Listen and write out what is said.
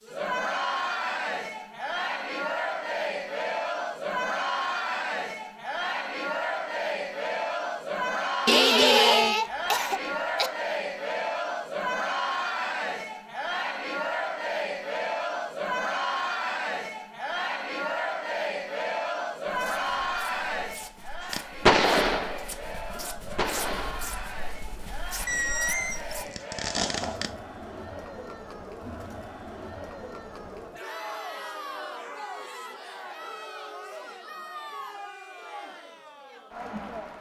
(no speech)